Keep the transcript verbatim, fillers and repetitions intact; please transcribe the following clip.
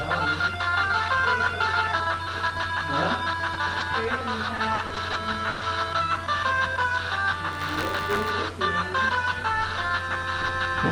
(no speech)